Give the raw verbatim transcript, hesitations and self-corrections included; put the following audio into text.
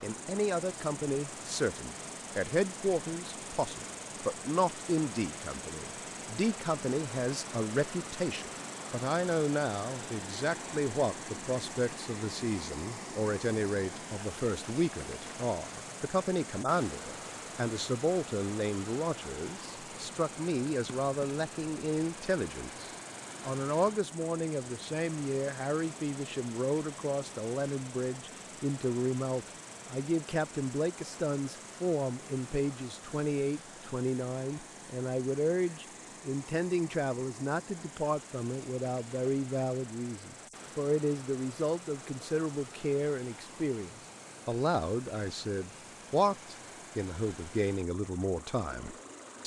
In any other company, certainly. At headquarters, possible. But not in D Company. D Company has a reputation. But I know now exactly what the prospects of the season, or at any rate of the first week of it, are. The company commander and a subaltern named Rogers struck me as rather lacking in intelligence. On an August morning of the same year, Harry Feversham rowed across the Lennon Bridge into Rumelton. I give Captain Blakiston's form in pages twenty-eight, twenty-nine, and I would urge intending travelers not to depart from it without very valid reason, for it is the result of considerable care and experience. Aloud, I said, "What?" in the hope of gaining a little more time.